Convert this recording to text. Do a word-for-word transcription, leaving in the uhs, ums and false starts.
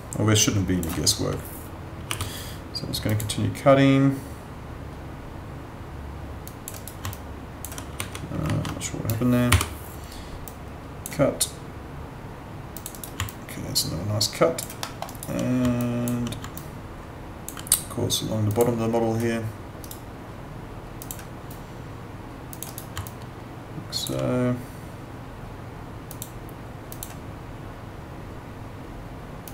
Well, there shouldn't be any guesswork. So I'm just going to continue cutting. Uh, I'm not sure what happened there. Cut. Okay, that's another nice cut. And of course along the bottom of the model here. Like so.